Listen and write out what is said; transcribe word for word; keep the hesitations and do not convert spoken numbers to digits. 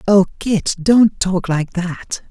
Oh, Kit, don't talk like that.